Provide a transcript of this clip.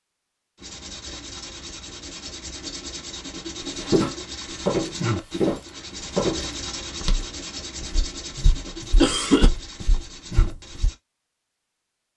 (no speech)